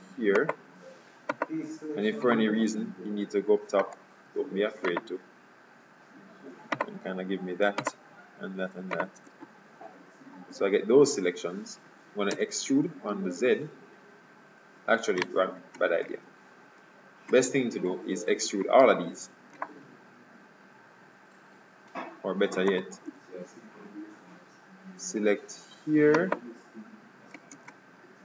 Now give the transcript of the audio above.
here, and if for any reason you need to go up top, don't be afraid to, and kind of give me that and that and that. So I get those selections. I'm going to extrude on the Z. Actually, wrong, bad idea. Best thing to do is extrude all of these, or better yet, select here